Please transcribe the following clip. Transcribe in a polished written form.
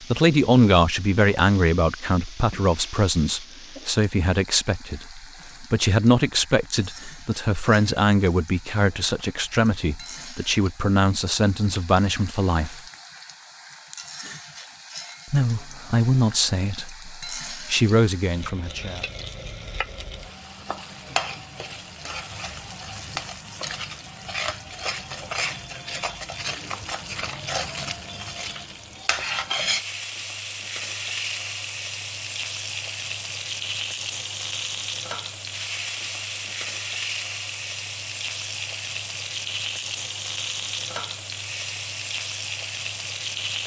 that Lady Ongar should be very angry about Count Pateroff's presence, Sophie had expected, but she had not expected that her friend's anger would be carried to such extremity that she would pronounce a sentence of banishment for life. "No, I will not say it." She rose again from her chair.